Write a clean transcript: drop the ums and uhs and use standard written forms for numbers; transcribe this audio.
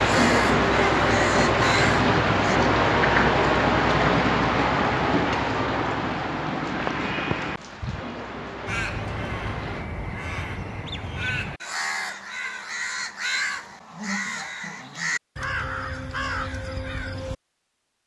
(no speech)